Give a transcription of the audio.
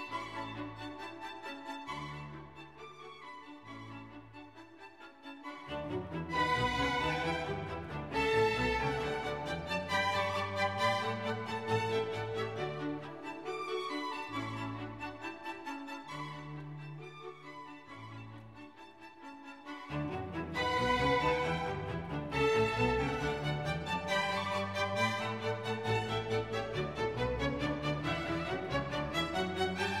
(no speech)